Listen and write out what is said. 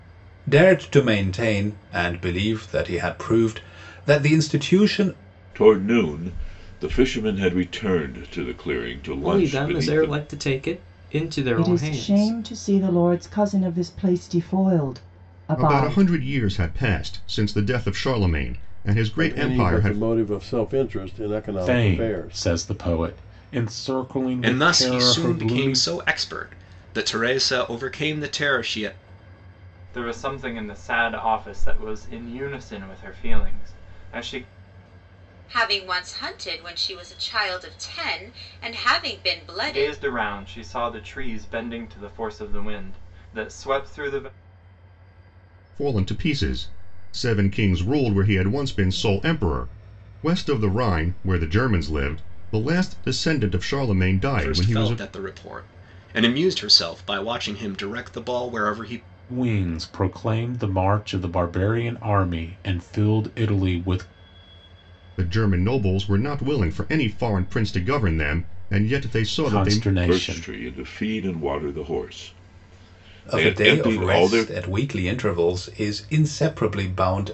dared to maintain, and believed that he had proved, that the institution... Toward noon, the fishermen had returned to the clearing to lunch. Only them, as they were like to take it into their own hands. It is a shame to see the Lord's cousin of this place defoiled. About 100 years had passed since the death of Charlemagne, and his great empire had... the motive of self-interest in economic affairs, says the poet, encircling and thus he soon became so expert that Teresa overcame the terror she had... There was something in the sad office that was in unison with her feelings, as she... Having once hunted when she was a child of 10, and having been blooded... Gazed around, she saw the trees bending to the force of the wind, that swept through the... fallen to pieces. 7 kings ruled where he had once been sole emperor. West of the Rhine, where the Germans lived, the last descendant of Charlemagne died when he was... at the report, and amused herself by watching him direct the ball wherever he... Wings proclaimed the march of the barbarian army and filled Italy with... The German nobles were not willing for any foreign prince to govern them, and yet they saw that they... Birch tree and to feed and water the horse. Of a day of rest at weekly intervals is inseparably bound